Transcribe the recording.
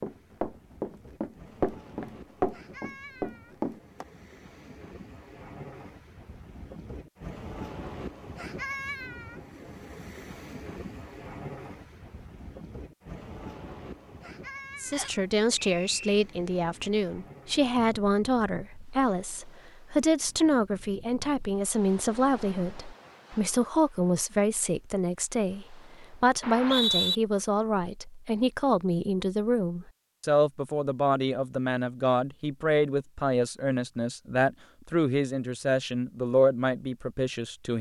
Sister downstairs late in the afternoon. She had one daughter, Alice, who did stenography and typing as a means of livelihood. Mr. Holcomb was very sick the next day, but by Monday he was all right, and he called me into the room. Before the body of the man of God, he prayed with pious earnestness that, through his intercession, the Lord might be propitious to him.